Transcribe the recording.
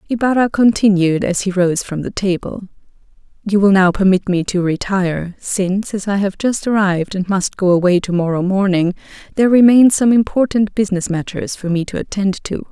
Ibarra continued as he rose from the table. "You will now permit me to retire, since, as I have just arrived and must go away tomorrow morning, there remain some important business matters for me to attend to."